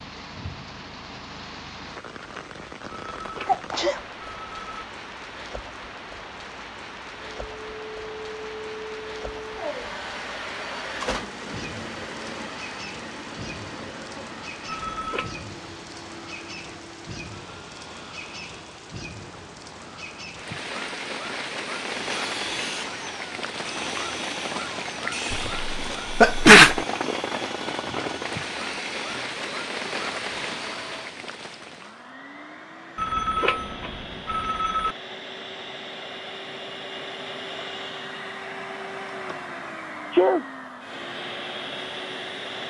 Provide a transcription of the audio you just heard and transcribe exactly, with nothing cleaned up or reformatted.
Sure.